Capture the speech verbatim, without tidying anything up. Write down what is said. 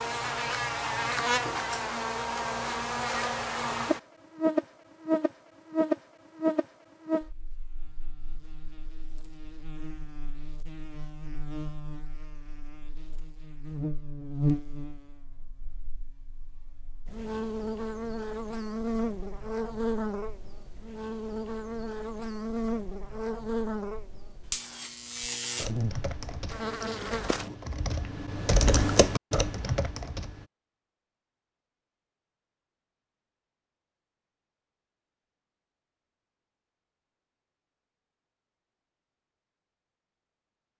(no speech)